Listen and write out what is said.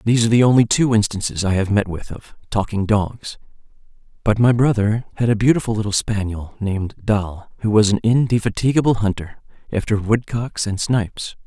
These are the only 2 instances I have met with of talking dogs. But my brother had a beautiful little spaniel named Dal, who was an indefatigable hunter after woodcocks and snipes.